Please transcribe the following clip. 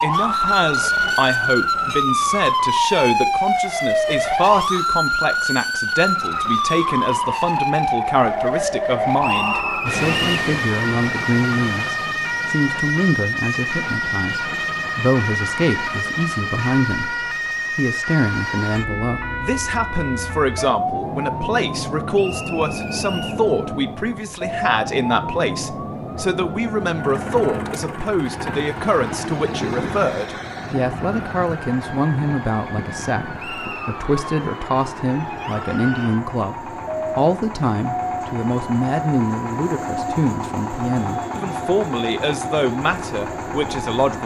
Enough has, I hope, been said to show that consciousness is far too complex and accidental to be taken as the fundamental characteristic of mind. The silvery figure among the green leaves seems to linger as if hypnotized, though his escape is easy behind him. He is staring at the man below. This happens, for example, when a place recalls to us some thought we previously had in that place, so that we remember a thought as opposed to the occurrence to which it referred. The athletic harlequin swung him about like a sack, or twisted or tossed him like an Indian club, all the time to the most maddeningly ludicrous tunes from the piano. Even formally, as though matter, which is a logical